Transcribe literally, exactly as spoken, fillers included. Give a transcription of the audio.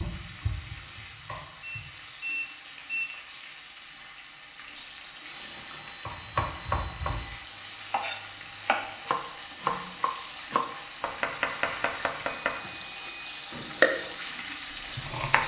(no speech)